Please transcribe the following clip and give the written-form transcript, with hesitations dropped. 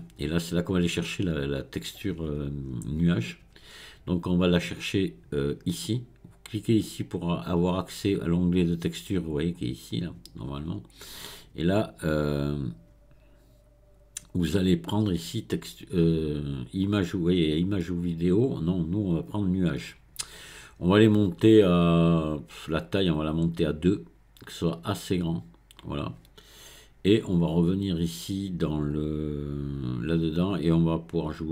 Et là, c'est là qu'on va aller chercher la texture nuage. Donc on va la chercher ici. Cliquez ici pour avoir accès à l'onglet de texture, vous voyez qui est ici, là, normalement. Et là, vous allez prendre ici image, vous voyez, image ou vidéo. Non, nous on va prendre nuage. On va les monter à la taille, on va la monter à 2, que ce soit assez grand. Voilà. Et on va revenir ici dans là-dedans et on va pouvoir jouer.